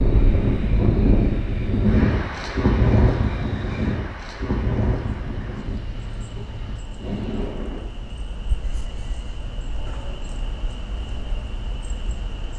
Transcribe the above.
(no speech)